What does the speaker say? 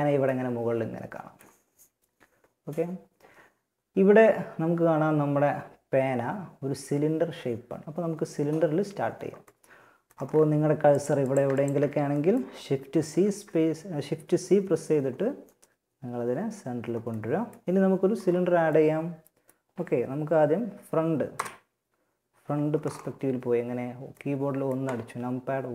ഇവിടെ ഇങ്ങനെ മുകളിൽ ഇങ്ങനെ കാണാം. ഓക്കെ, ഇവിടെ നമുക്ക് കാണാം നമ്മുടെ പേന ഒരു സിലിണ്ടർ ഷേപ്പാണ്. അപ്പോൾ നമുക്ക് സിലിണ്ടറിൽ സ്റ്റാർട്ട് ചെയ്യാം. അപ്പോൾ നിങ്ങളുടെ കഴ്സർ ഇവിടെ എവിടെയെങ്കിലൊക്കെ ആണെങ്കിൽ ഷിഫ്റ്റ് സി പ്രസ് ചെയ്തിട്ട് നിങ്ങളതിനെ സെൻറ്ററിൽ കൊണ്ടുവരാം. ഇനി നമുക്കൊരു സിലിണ്ടർ ആഡ് ചെയ്യാം. ഓക്കെ, നമുക്ക് ആദ്യം ഫ്രണ്ട് പെർസ്പെക്റ്റീവിൽ പോയി എങ്ങനെ കീബോർഡിൽ 1 അടിച്ചു, നംപാഡ്